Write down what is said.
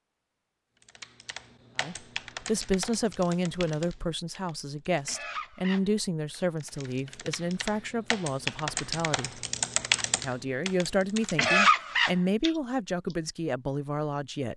This business of going into another person's house as a guest and inducing their servants to leave is an infraction of the laws of hospitality. Now, dear, you have started me thinking, and maybe we'll have Jacobinski at Bolivar Lodge yet.